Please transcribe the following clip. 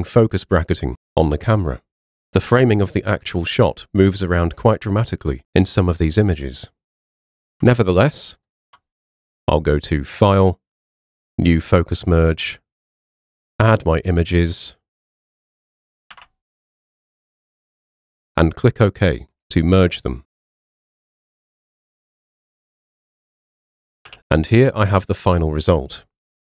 focus bracketing on the camera. The framing of the actual shot moves around quite dramatically in some of these images. Nevertheless, I'll go to File, New Focus Merge, add my images, and click OK to merge them. And here I have the final result.